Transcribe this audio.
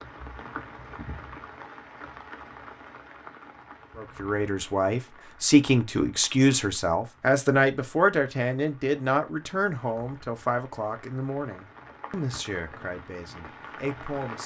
Procurator's wife, seeking to excuse herself, as the night before D'Artagnan did not return home till 5 o'clock in the morning. "Monsieur," cried Bazin, "a poem